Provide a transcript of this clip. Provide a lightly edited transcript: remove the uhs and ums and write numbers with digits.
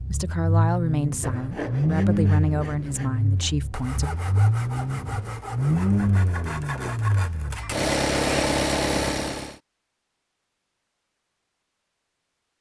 Mr. Carlyle remained silent, rapidly running over in his mind the chief points of...